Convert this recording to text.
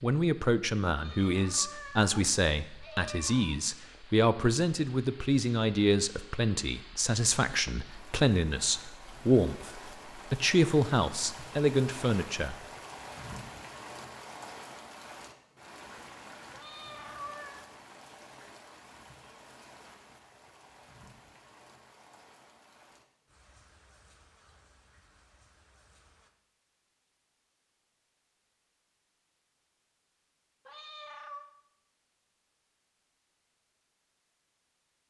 When we approach a man who is, as we say, at his ease, we are presented with the pleasing ideas of plenty, satisfaction, cleanliness, warmth, a cheerful house, elegant furniture.